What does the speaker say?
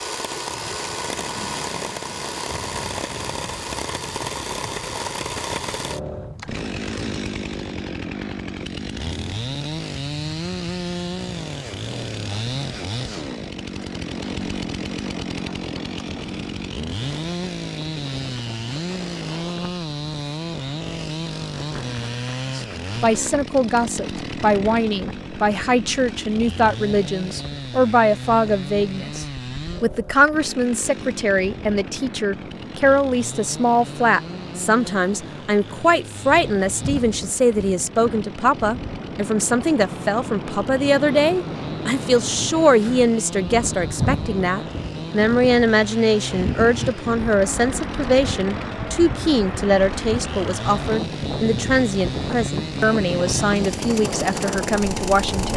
By cynical gossip, by whining, by high church and New Thought religions, or by a fog of vagueness. With the congressman's secretary and the teacher, Carol leased a small flat. Sometimes I'm quite frightened that Stephen should say that he has spoken to Papa, and from something that fell from Papa the other day, I feel sure he and Mr. Guest are expecting that. Memory and imagination urged upon her a sense of privation too keen to let her taste what was offered in the transient present. Germany was signed a few weeks after her coming to Washington.